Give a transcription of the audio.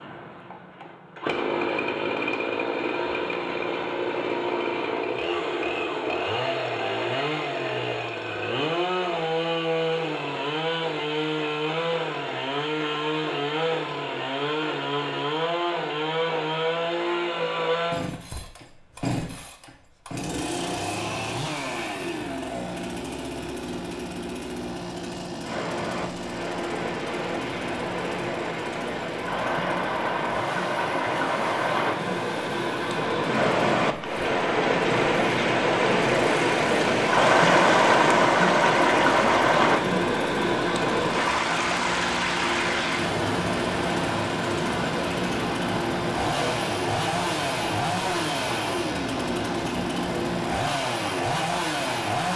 (no speech)